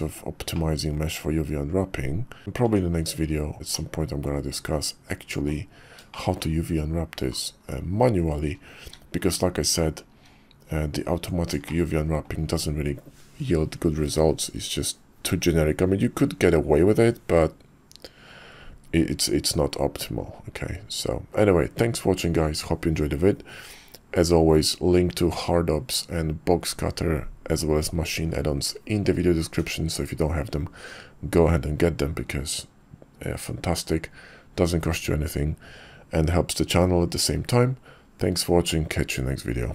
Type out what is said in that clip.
of optimizing mesh for UV unwrapping. And probably in the next video at some point I'm gonna discuss actually how to UV unwrap this manually, because like I said, the automatic UV unwrapping doesn't really yield good results. It's just too generic. I mean, you could get away with it, but it's not optimal. Okay, so anyway, thanks for watching, guys. Hope you enjoyed the vid. As always, link to Hardop's and Boxcutter as well as machine add-ons in the video description, so if you don't have them, go ahead and get them, because they're fantastic, doesn't cost you anything and helps the channel at the same time. Thanks for watching, catch you next video.